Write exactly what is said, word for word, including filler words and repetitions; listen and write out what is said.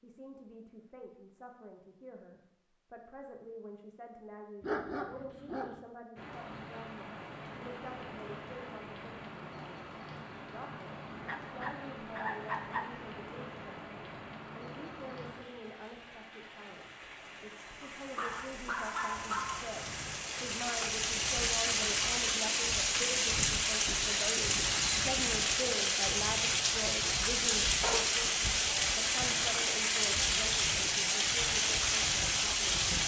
He seemed to be too faint and suffering to hear her, but presently when she said to Maggie, "Wouldn't she do somebody to help you down here?" he looked up at her with great comprehension and said, "Doctor, Maggie and Mary want to meet and begin together." And the youth there was sitting in unexpected silence, with some of his sleepy self back in his chair. His mind, which had so long been a home of nothing but bitter discontent and foreboding, suddenly filled by magic joy, visions, and fortune. A sun-setting influence presented him to foresee his good fortune happening to him.